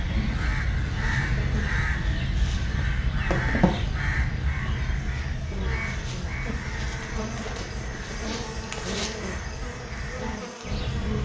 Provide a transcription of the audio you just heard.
(no speech)